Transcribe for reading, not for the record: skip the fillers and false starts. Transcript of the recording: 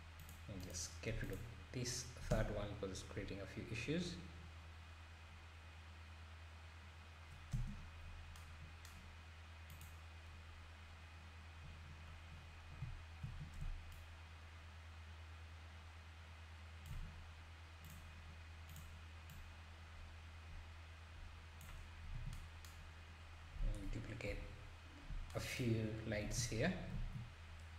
and just get rid of this third one because it's creating a few issues. And duplicate a few lights here.